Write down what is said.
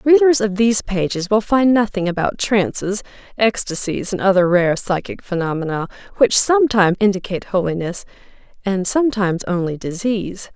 Readers of these pages will find nothing about trances, ecstasies, and other rare psychic phenomena, which sometimes indicate holiness, and sometimes only disease.